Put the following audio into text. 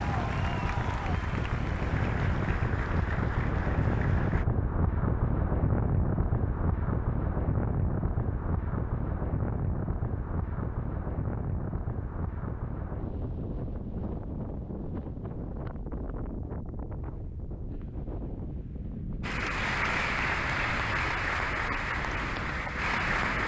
(no speech)